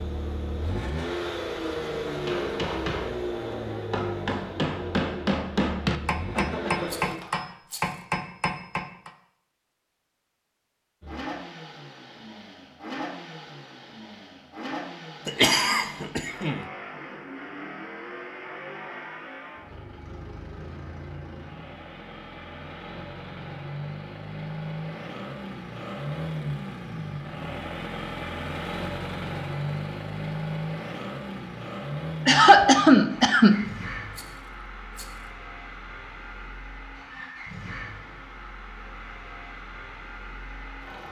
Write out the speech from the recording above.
(no speech)